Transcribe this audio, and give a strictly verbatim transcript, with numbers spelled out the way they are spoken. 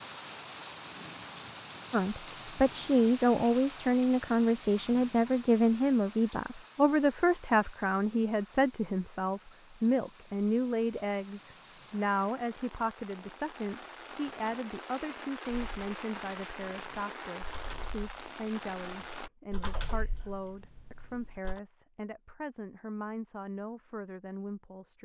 But she, though always turning the conversation, had never given him a rebuff. Over the first half crown he had said to himself, "Milk and new laid eggs." Now, as he pocketed the second, he added the other two things mentioned by the Paris doctor, soup and jelly, and his heart glowed. From Paris, and at present her mind saw no further than Wimpole Street.